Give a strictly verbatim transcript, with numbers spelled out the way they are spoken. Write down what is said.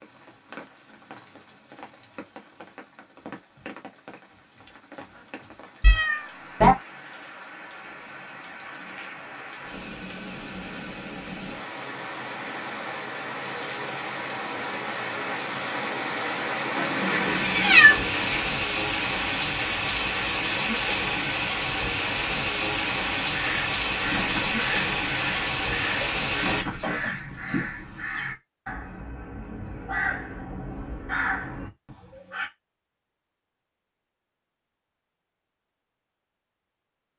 (no speech)